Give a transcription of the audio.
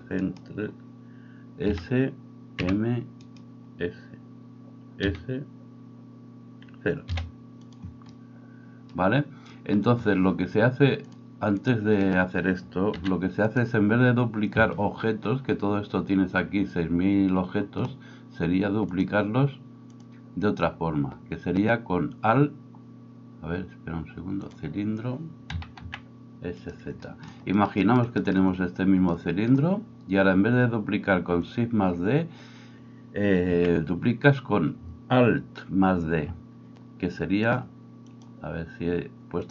entre S, M, S, S, 0. ¿Vale? Entonces lo que se hace antes de hacer esto, lo que se hace es, en vez de duplicar objetos, que todo esto tienes aquí 6000 objetos, sería duplicarlos de otra forma, que sería con Alt, a ver, espera un segundo, cilindro, SZ. Imaginamos que tenemos este mismo cilindro y ahora en vez de duplicar con Shift más D, duplicas con Alt más D, que sería, a ver si he puesto